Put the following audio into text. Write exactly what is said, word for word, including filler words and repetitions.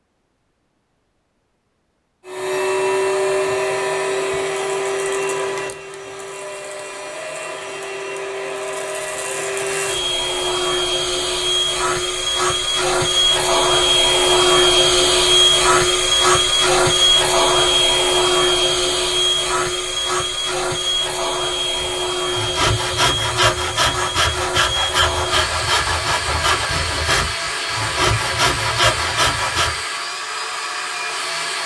(no speech)